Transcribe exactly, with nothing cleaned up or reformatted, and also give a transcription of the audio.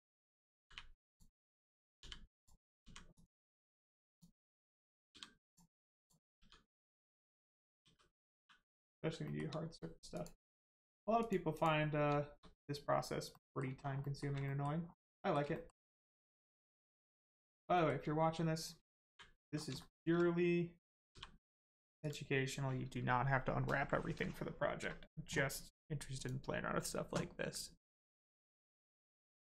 Especially when you do hard surface stuff. A lot of people find uh, this process pretty time consuming and annoying. I like it. By the way, if you're watching this, this is purely educational. You do not have to unwrap everything for the project. I'm just interested in playing around with stuff like this.